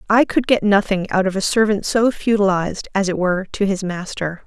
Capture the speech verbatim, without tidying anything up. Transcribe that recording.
I could get nothing out of a servant so feudalized, as it were, to his master.